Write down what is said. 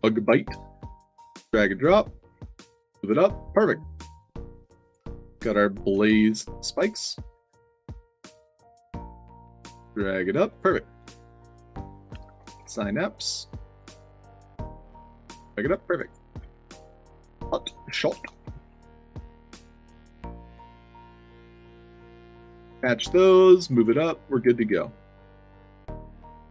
Bug bite. Drag and drop. Move it up. Perfect. Got our blaze spikes. Drag it up. Perfect. Synapse. Drag it up. Perfect. Hot shot. Patch those. Move it up. We're good to go.